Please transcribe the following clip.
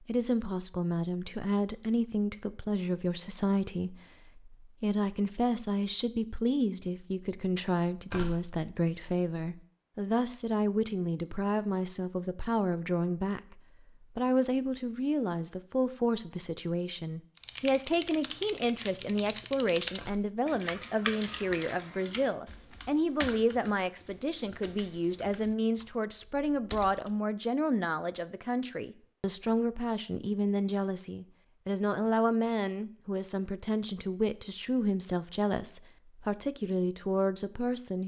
It is impossible, madam, to add anything to the pleasure of your society, yet I confess I should be pleased if you could contrive to do us that great favour. Thus did I wittingly deprive myself of the power of drawing back, but I was able to realize the full force of the situation. He has taken a keen interest in the exploration and development of the interior of Brazil, and he believed that my expedition could be used as a means towards spreading abroad a more general knowledge of the country. A stronger passion even than jealousy. It does not allow a man who has some pretension to wit to shew himself jealous, particularly towards a person